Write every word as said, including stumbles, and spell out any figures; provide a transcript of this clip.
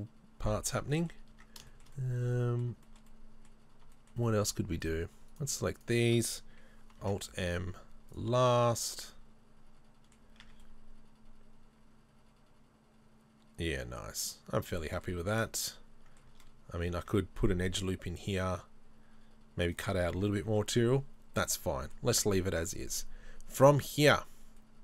parts happening. Um, what else could we do? Let's select these. Alt M last. Yeah, nice. I'm fairly happy with that. I mean, I could put an edge loop in here. Maybe cut out a little bit more material. That's fine. Let's leave it as is. From here,